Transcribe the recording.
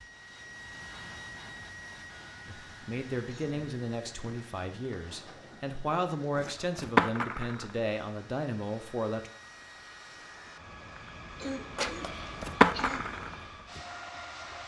made their beginnings in the next 25 years, and while the more extensive of them depend today on the dynamo for electric